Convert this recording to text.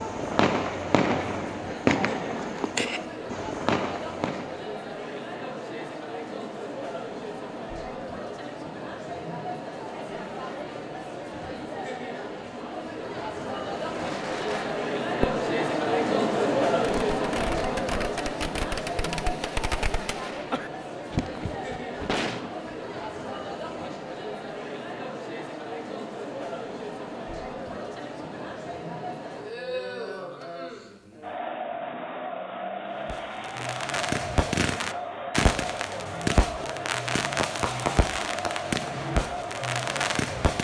(no speech)